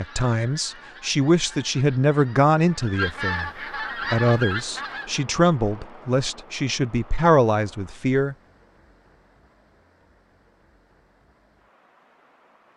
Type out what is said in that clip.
At times, she wished that she had never gone into the affair. At others, she trembled lest she should be paralyzed with fear